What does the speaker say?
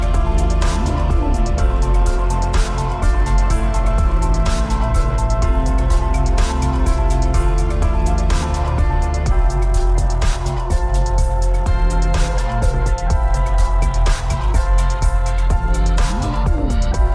(no speech)